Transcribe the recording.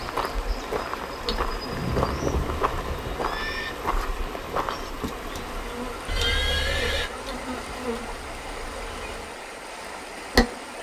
(no speech)